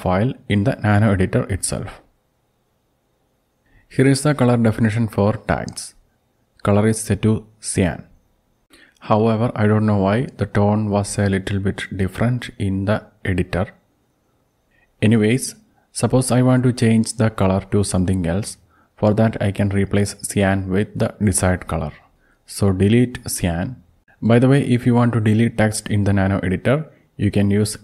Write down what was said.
file in the Nano editor itself. Here is the color definition for tags. Color is set to cyan. However, I don't know why the tone was a little bit different in the editor. Anyways, suppose I want to change the color to something else. For that, I can replace cyan with the desired color. So delete cyan. By the way, if you want to delete text in the Nano editor, you can use